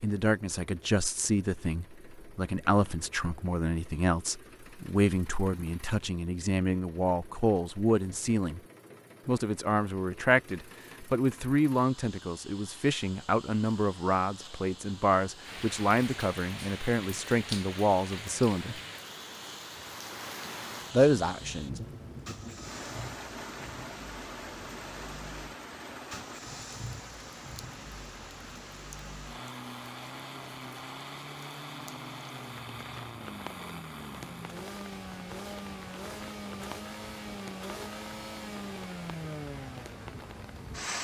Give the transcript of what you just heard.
In the darkness, I could just see the thing, like an elephant's trunk more than anything else, waving toward me and touching and examining the wall, coals, wood, and ceiling. Most of its arms were retracted, but with 3 long tentacles, it was fishing out a number of rods, plates, and bars which lined the covering and apparently strengthened the walls of the cylinder. Those actions